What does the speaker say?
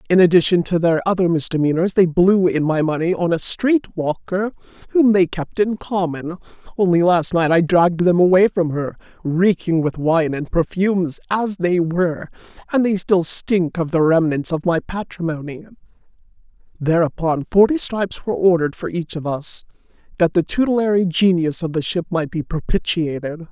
In addition to their other misdemeanors, they blew in my money on a streetwalker whom they kept in common. Only last night I dragged them away from her, reeking with wine and perfumes as they were, and they still stink of the remnants of my patrimony. Thereupon 40 stripes were ordered for each of us, that the tutelary genius of the ship might be propitiated.